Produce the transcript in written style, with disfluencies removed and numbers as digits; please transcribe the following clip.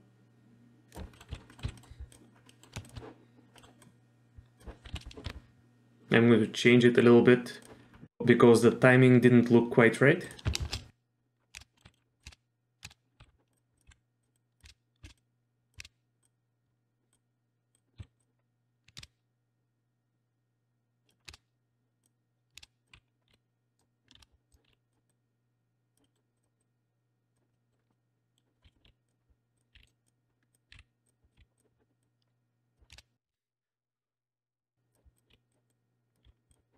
I'm going to change it a little bit because the timing didn't look quite right.